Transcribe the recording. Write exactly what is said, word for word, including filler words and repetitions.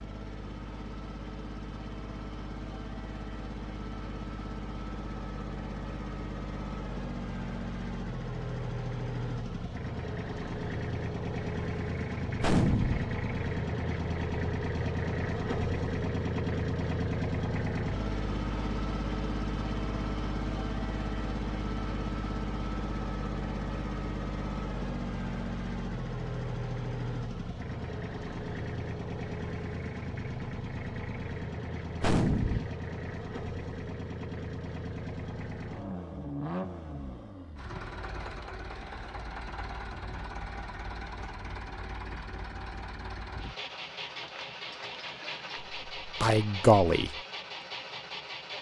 By golly.